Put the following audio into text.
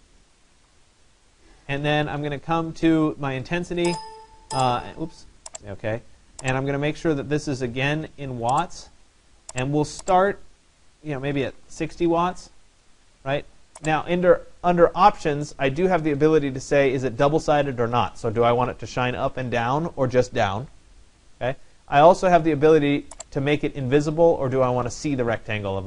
And then I'm going to come to my intensity. Okay. And I'm going to make sure that this is again in watts. And we'll start, maybe at 60 watts, right? Now, under options, I do have the ability to say, is it double-sided or not? So do I want it to shine up and down or just down? Okay. I also have the ability to make it invisible, or do I want to see the rectangle of